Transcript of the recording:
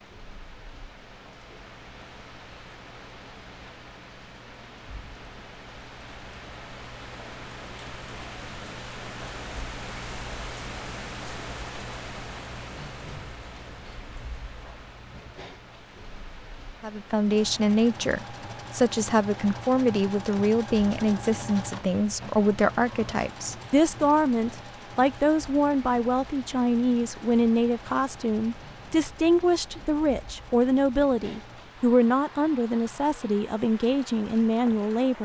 Have a foundation in nature, such as have a conformity with the real being and existence of things or with their archetypes. This garment, like those worn by wealthy Chinese when in native costume, distinguished the rich or the nobility who were not under the necessity of engaging in manual labor.